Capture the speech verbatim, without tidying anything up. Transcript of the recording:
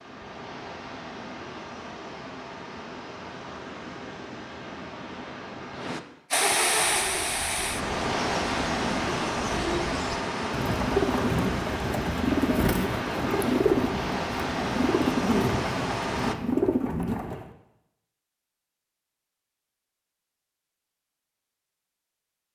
(no speech)